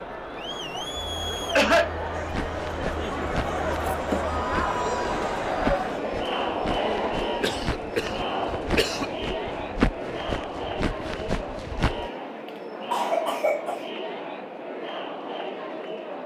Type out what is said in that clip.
(no speech)